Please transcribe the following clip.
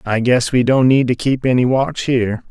I guess we don't need to keep any watch here.